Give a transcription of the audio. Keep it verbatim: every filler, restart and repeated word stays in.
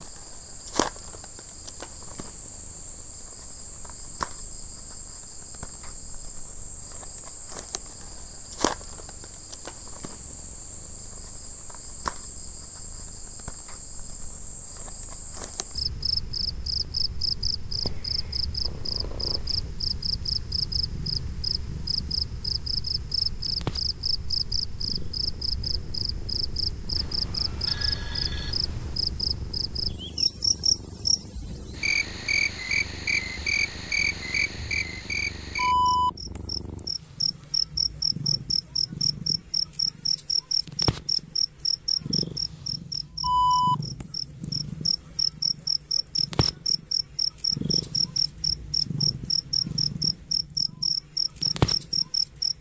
(no speech)